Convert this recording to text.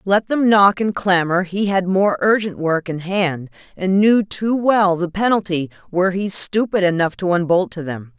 Let them knock and clamor, he had more urgent work in hand, and knew too well the penalty were he stupid enough to unbolt to them.